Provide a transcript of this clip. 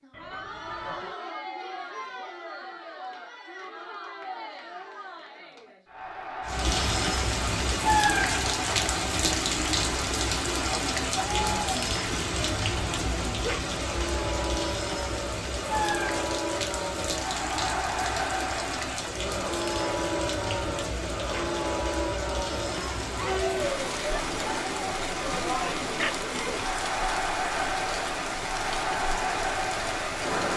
(no speech)